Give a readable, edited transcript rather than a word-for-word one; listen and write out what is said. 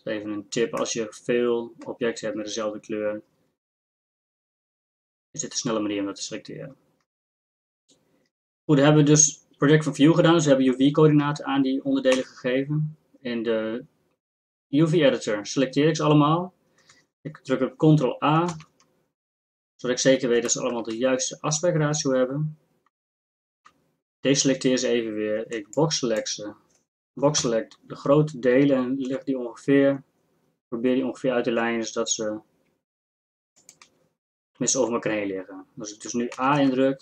Even een tip, als je veel objecten hebt met dezelfde kleur, is dit een snelle manier om dat te selecteren. Goed, dan hebben we dus Project from View gedaan, dus we hebben UV-coördinaten aan die onderdelen gegeven. In de UV-editor selecteer ik ze allemaal. Ik druk op Ctrl-A, zodat ik zeker weet dat ze allemaal de juiste aspectratio hebben. Deselecteer ze even weer. Ik box-select de grote delen en leg die ongeveer, probeer die ongeveer uit te lijnen zodat ze tenminste over elkaar heen liggen. Als ik dus nu A indruk,